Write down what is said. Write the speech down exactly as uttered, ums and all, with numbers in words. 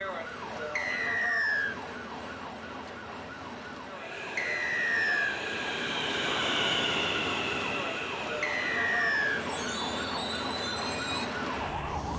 (no speech)